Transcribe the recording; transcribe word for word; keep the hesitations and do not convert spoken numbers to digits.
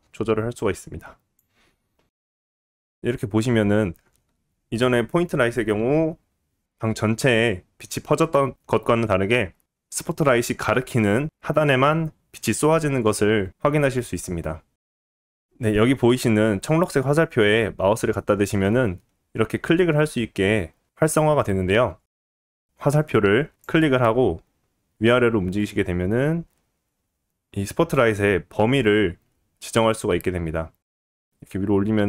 조절을 할 수가 있습니다. 이렇게 보시면은 이전에 포인트 라이트의 경우 방 전체에 빛이 퍼졌던 것과는 다르게 스포트라이트이 가리키는 하단에만 빛이 쏘아지는 것을 확인하실 수 있습니다. 네, 여기 보이시는 청록색 화살표에 마우스를 갖다 대시면은 이렇게 클릭을 할 수 있게 활성화가 되는데요. 화살표를 클릭을 하고 위아래로 움직이시게 되면은 이 스포트라이트의 범위를 지정할 수가 있게 됩니다. 이렇게 위로 올리면